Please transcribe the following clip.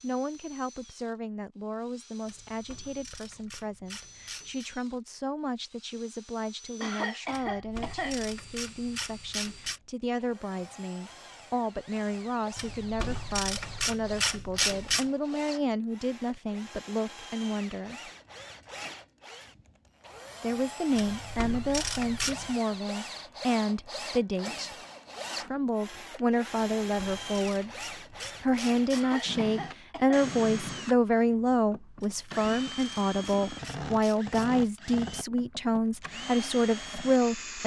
No one could help observing that Laura was the most agitated person present. She trembled so much that she was obliged to lean on Charlotte, and her tears gave the infection to the other bridesmaids. All but Mary Ross, who could never cry when other people did, and little Mary Ann, who did nothing but look and wonder. There was the name, Amabel Frances Morville, and the date. Trembled when her father led her forward. Her hand did not shake, and her voice, though very low, was firm and audible, while Guy's deep, sweet tones had a sort of thrill